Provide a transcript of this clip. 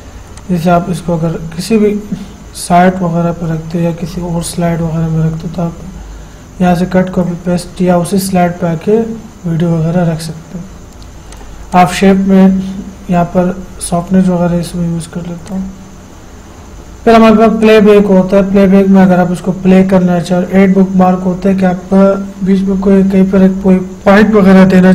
जैसे आप इसको अगर किसी भी साइट वगैरह पर रखते हो या किसी और स्लाइड वगैरह में रखते हो तो आप यहाँ से कट कॉपी पेस्ट या उसी स्लाइड पे आके वीडियो वगैरह रख सकते हो। आप शेप में यहाँ पर सॉफ्टनेस वगैरह इसमें यूज़ कर लेता हूँ। फिर हमारे पास प्लेबैक होता है। प्लेबैक में अगर आप इसको प्ले करना चाहो, 8 बुक मार्क होता है कि आप बीच में कोई कहीं पर कोई पॉइंट वगैरह देना